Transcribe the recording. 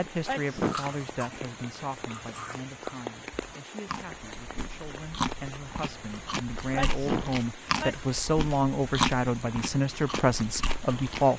The sad history of her father's death has been softened by the hand of time, and she is happy with her children and her husband in the grand old home that was so long overshadowed by the sinister presence of the false